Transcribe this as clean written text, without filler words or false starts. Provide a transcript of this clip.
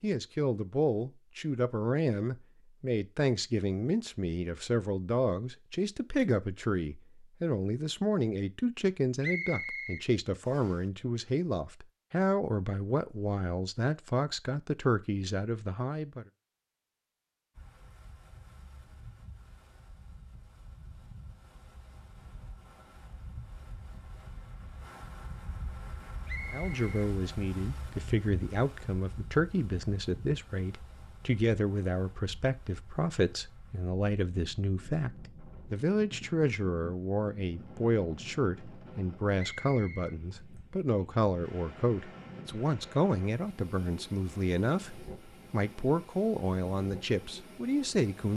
He has killed a bull, chewed up a ram, made Thanksgiving mincemeat of several dogs, chased a pig up a tree, and only this morning ate 2 chickens and a duck, and chased a farmer into his hayloft. How or by what wiles that fox got the turkeys out of the high butter. Algebra was needed to figure the outcome of the turkey business at this rate, together with our prospective profits in the light of this new fact. The village treasurer wore a boiled shirt and brass collar buttons, but no collar or coat. It's once going, it ought to burn smoothly enough. Might pour coal oil on the chips. What do you say, Coon?